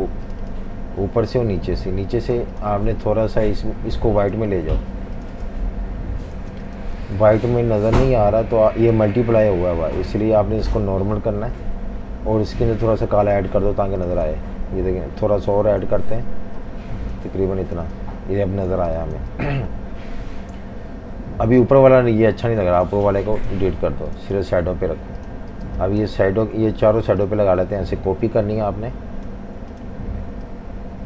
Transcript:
ऊपर से और नीचे से आपने थोड़ा सा इसको वाइट में ले जाओ। वाइट में नज़र नहीं आ रहा तो ये मल्टीप्लाई हुआ है भाई, इसलिए आपने इसको नॉर्मल करना है और इसके अंदर थोड़ा सा काला ऐड कर दो ताकि नज़र आए। ये देखें थोड़ा सा और ऐड करते हैं, तकरीबन इतना, ये अब नज़र आया हमें। अभी ऊपर वाला ये अच्छा नहीं लग रहा, ऊपर वाले को डिलीट कर दो, सिर्फ साइडों पे रखो। अब ये साइडों, ये चारों साइडों पे लगा लेते हैं। ऐसे कॉपी करनी है आपने,